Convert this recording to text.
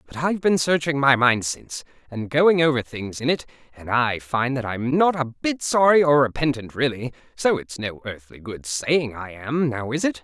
But I've been searching my mind since, and going over things in it, and I find that I'm not a bit sorry or repentant, really, so it's no earthly good saying I am, now is it?